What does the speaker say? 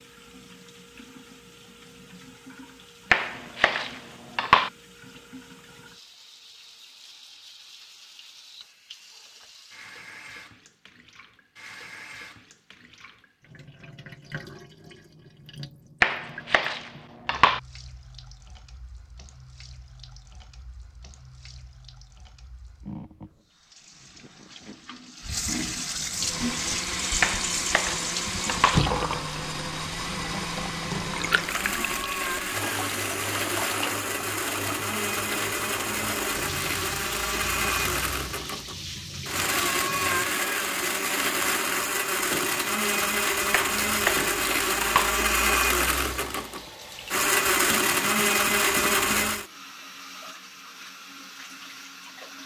(no speech)